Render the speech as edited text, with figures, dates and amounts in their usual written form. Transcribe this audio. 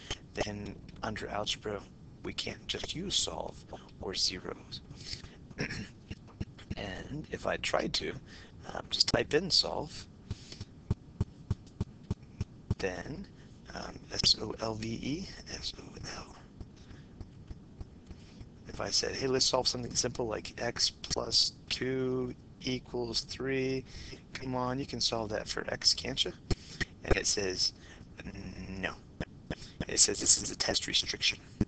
then under algebra we can't just use solve or zeros. And if I try to just type in solve, then S-O-L-V-E, S-O-L. If I said, hey, let's solve something simple like x plus 2 equals 3, come on, you can solve that for x, can't you? And it says, no. It says this is a test restriction.